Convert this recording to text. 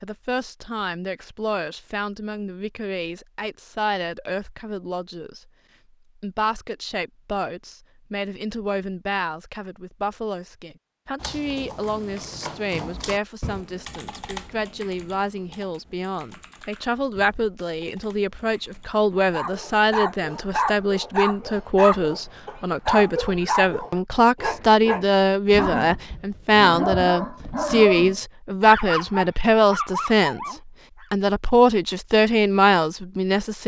For the first time, the explorers found among the Rickaree's 8-sided earth-covered lodges and basket-shaped boats made of interwoven boughs covered with buffalo skin. Country along this stream was bare for some distance, with gradually rising hills beyond. They travelled rapidly until the approach of cold weather decided them to establish winter quarters on October 27. Clark studied the river and found that a series of rapids made a perilous descent, and that a portage of 13 miles would be necessary